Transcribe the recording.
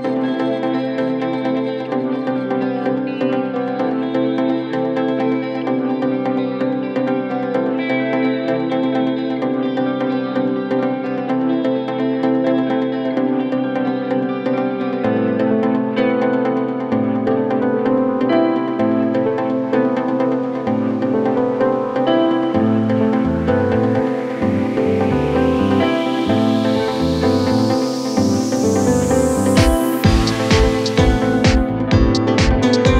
(no speech)